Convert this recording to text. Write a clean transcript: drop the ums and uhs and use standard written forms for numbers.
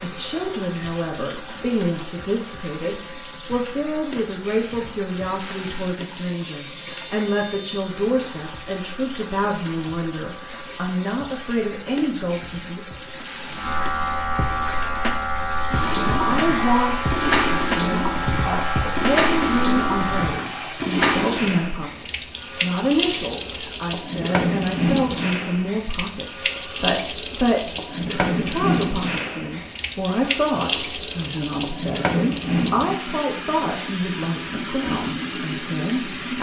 The children, however, being sophisticated, were filled with a grateful curiosity toward the stranger, and left the chill doorstep and trooped about him in wonder. I'm not afraid of any ghosts of you. I want not initials, I said, and I felt in some more pockets. But the trouser pockets then, for I thought, I went on steadily, I quite thought you would like the crown, I said.